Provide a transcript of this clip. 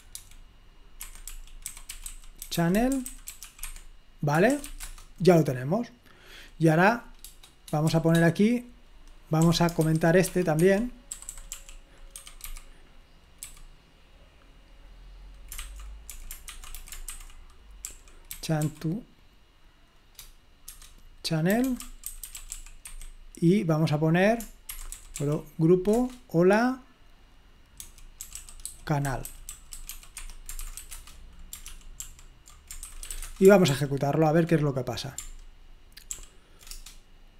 Channel, ¿vale? Ya lo tenemos. Y ahora vamos a poner aquí, vamos a comentar este también. Channel. Y vamos a poner grupo, hola, canal. Y vamos a ejecutarlo a ver qué es lo que pasa.